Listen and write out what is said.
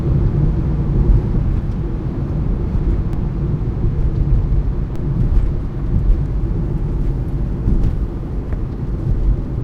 (no speech)